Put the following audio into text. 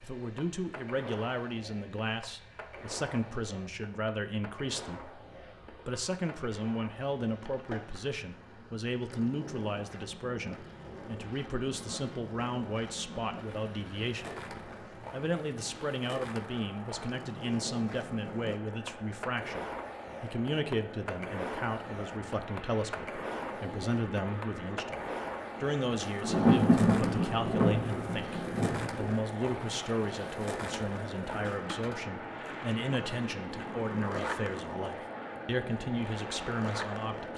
If it were due to irregularities in the glass, a second prism should rather increase them. But a second prism, when held in appropriate position, was able to neutralize the dispersion and to reproduce the simple round white spot without deviation. Evidently, the spreading out of the beam was connected in some definite way with its refraction. He communicated to them an account of his reflecting telescope and presented them with the instrument. During those years, he knew what to calculate and think, and the most ludicrous stories are told concerning his entire absorption and inattention to ordinary affairs of life. He continued his experiments on optics.